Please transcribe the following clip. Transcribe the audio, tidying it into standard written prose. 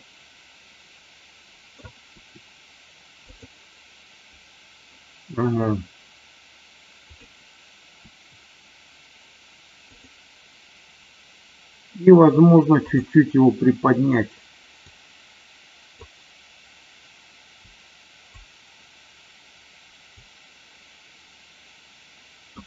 И возможно чуть-чуть его приподнять.